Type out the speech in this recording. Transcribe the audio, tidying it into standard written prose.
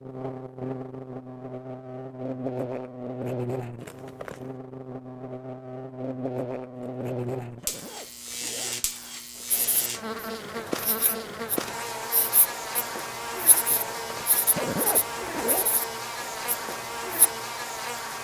(no speech)